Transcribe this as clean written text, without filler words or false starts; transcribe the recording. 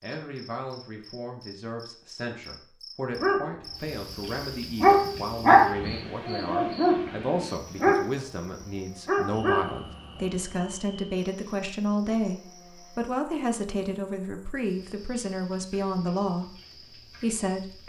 Every violent reform deserves censure, for the court failed to remedy evil while they remain what they are, and also because wisdom needs no violence. They discussed and debated the question all day, but while they hesitated over the reprieve, the prisoner was beyond the law. He said,